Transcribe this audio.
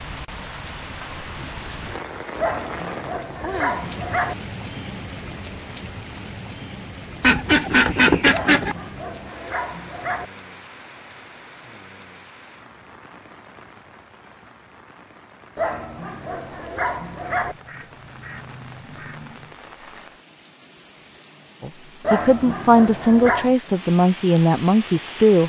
He couldn't find a single trace of the monkey in that monkey stew.